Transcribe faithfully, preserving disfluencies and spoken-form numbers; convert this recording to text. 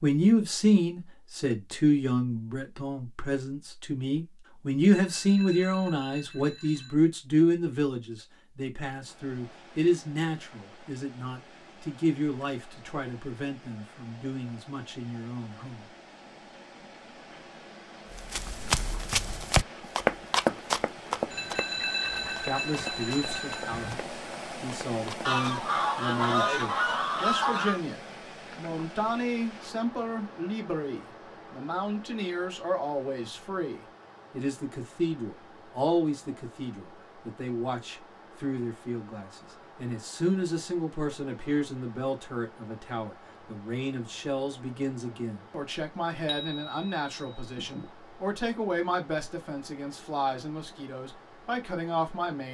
When you have seen, said two young Breton peasants to me, when you have seen with your own eyes what these brutes do in the villages they pass through, it is natural, is it not, to give your life to try to prevent them from doing as much in your own home. Doubtless the roofs of power, he saw the form of the mighty church. West Virginia, Montani semper liberi. The mountaineers are always free. It is the cathedral, always the cathedral, that they watch through their field glasses. And as soon as a single person appears in the bell turret of a tower, the rain of shells begins again. Or check my head in an unnatural position, or take away my best defense against flies and mosquitoes by cutting off my mane